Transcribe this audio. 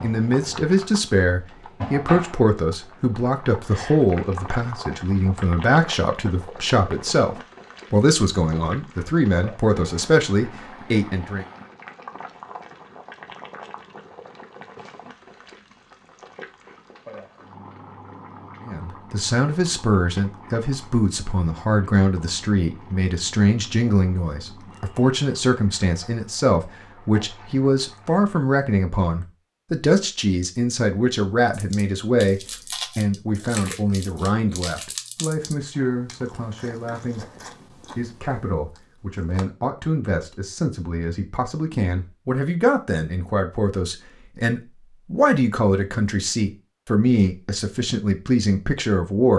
In the midst of his despair, he approached Porthos, who blocked up the whole of the passage leading from the back shop to the shop itself. While this was going on, the three men, Porthos especially, ate and drank. The sound of his spurs and of his boots upon the hard ground of the street made a strange jingling noise, a fortunate circumstance in itself, which he was far from reckoning upon. The Dutch cheese, inside which a rat had made his way, and we found only the rind left. Life, monsieur, said Planchet, laughing, is capital, which a man ought to invest as sensibly as he possibly can. What have you got, then? Inquired Porthos. And why do you call it a country seat? For me, a sufficiently pleasing picture of war